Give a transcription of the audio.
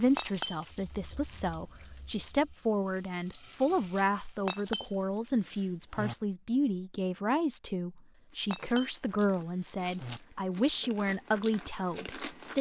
convinced herself that this was so, she stepped forward and, full of wrath over the quarrels and feuds Parsley's beauty gave rise to, she cursed the girl and said, "I wish she were an ugly toad.